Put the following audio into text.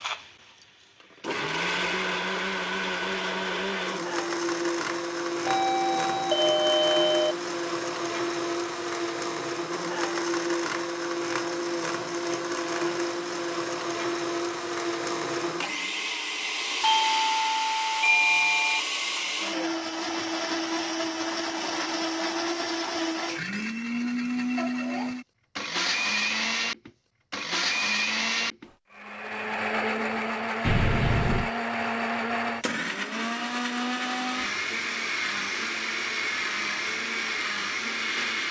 (no speech)